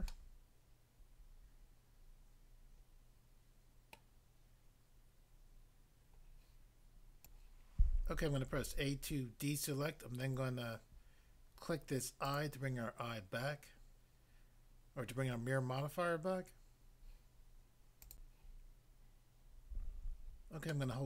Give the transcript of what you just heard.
Okay, I'm going to press A to deselect. I'm then going to click this eye to bring our eye back, or to bring our mirror modifier back. Okay, I'm going to hold